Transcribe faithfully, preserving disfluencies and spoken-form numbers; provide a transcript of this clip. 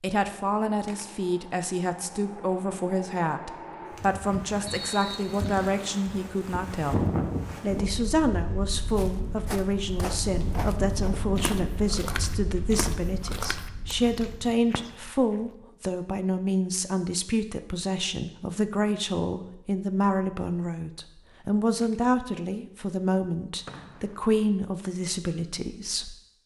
It had fallen at his feet as he had stooped over for his hat, but from just exactly what direction he could not tell. Lady Susanna was full of the original sin of that unfortunate visit to the Disabilities. She had obtained full, though by no means undisputed, possession of the Great Hall in the Marylebone Road, and was undoubtedly, for the moment, the Queen of the Disabilities.